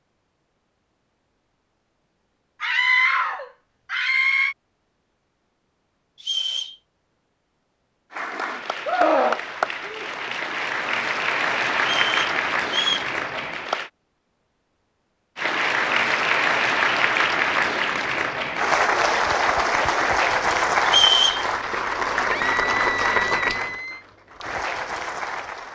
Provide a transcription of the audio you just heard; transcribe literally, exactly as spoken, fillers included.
(no speech)